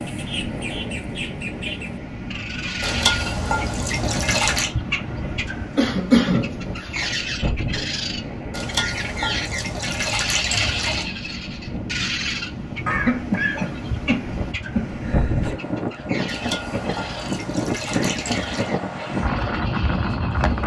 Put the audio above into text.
(no speech)